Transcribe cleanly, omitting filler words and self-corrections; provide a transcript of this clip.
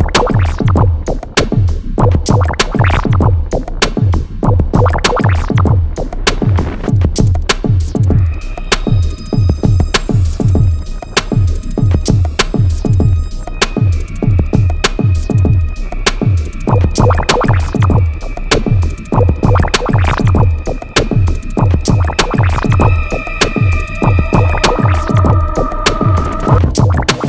(no speech)